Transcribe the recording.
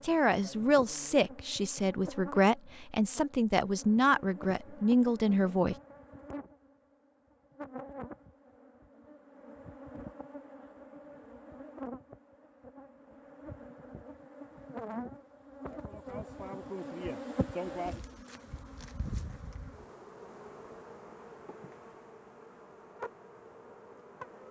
"Tara is real sick," she said with regret, and something that was not regret mingled in her voice.